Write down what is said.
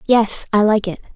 Yes, I like it.